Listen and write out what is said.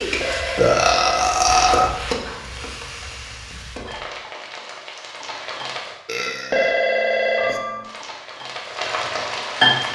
(no speech)